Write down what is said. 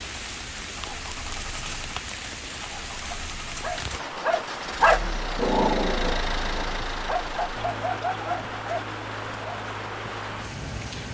(no speech)